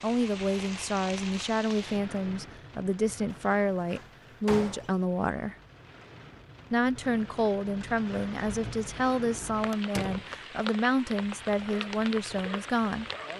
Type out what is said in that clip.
Only the blazing stars and the shadowy phantoms of the distant firelight moved on the water. Nod turned cold and trembling, as if to tell this solemn man of the mountains that his Wonderstone was gone.